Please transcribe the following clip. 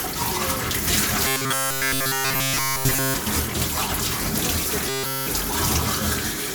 (no speech)